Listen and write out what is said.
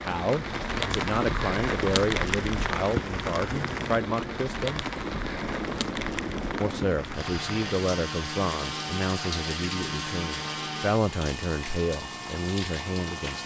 "How? Is it not a crime to bury a living child in a garden?" cried Monte Cristo. Morcerf had received a letter from Franz announcing his immediate return. Valentine turned pale, and leaned her hand against